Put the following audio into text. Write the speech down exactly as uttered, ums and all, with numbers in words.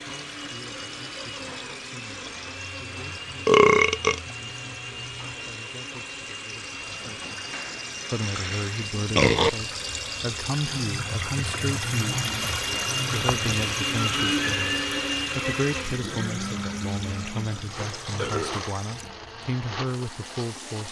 Suddenly to her, he blurted out, I've come to you, I've come straight to you, without being able to finish his story. But the great pitifulness of that lonely and tormented death in Castelbuana came to her with the full force